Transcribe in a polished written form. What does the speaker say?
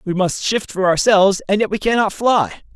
We must shift for ourselves, and yet we cannot fly.